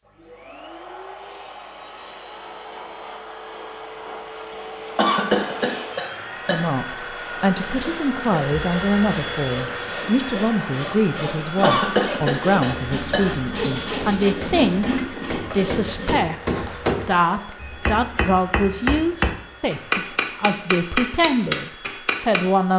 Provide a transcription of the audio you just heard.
Mark, and to put his inquiries under another form, Mr. Romsey agreed with his wife on grounds of expediency. And they think, they suspect that drug was used, as they pretended, said one